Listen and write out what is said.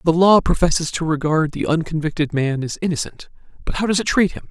The law professes to regard the unconvicted man as innocent, but how does it treat him?